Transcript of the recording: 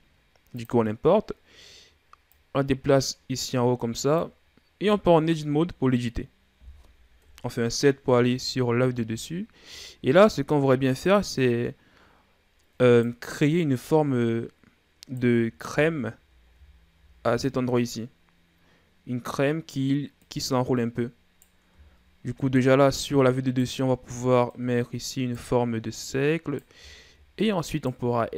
Du coup, on l'importe. On la déplace ici en haut comme ça. Et on part en Edit Mode pour l'éditer. On fait un set pour aller sur l'œuvre de dessus. Et là, ce qu'on voudrait bien faire, c'est créer une forme de crème à cet endroit ici. Une crème qui s'enroule un peu. Du coup, déjà là, sur la vue de dessus, on va pouvoir mettre ici une forme de cercle. Et ensuite, on pourra